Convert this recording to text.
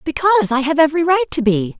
Because I have every right to be.